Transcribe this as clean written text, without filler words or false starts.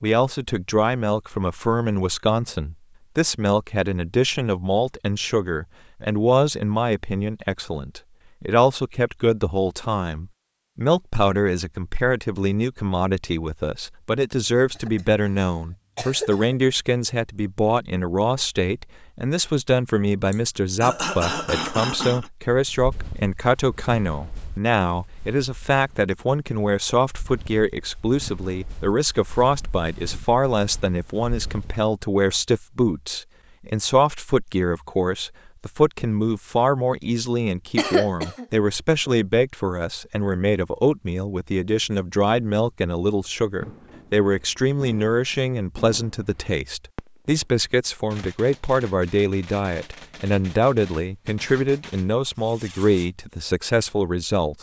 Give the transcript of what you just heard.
We also took dry milk from a firm in Wisconsin. This milk had an addition of malt and sugar and was, in my opinion, excellent. It also kept good the whole time. Milk powder is a comparatively new commodity with us, but it deserves to be better known. First, the reindeer skins had to be bought in a raw state, and this was done for me by Mr. Zappa at Tromsø, Karasjok, and Kautokeino. Now, it is a fact that if one can wear soft footgear exclusively, the risk of frostbite is far less than if one is compelled to wear stiff boots. In soft footgear, of course, the foot can move far more easily and keep warm. They were specially baked for us and were made of oatmeal with the addition of dried milk and a little sugar. They were extremely nourishing and pleasant to the taste. These biscuits formed a great part of our daily diet and undoubtedly contributed in no small degree to the successful result.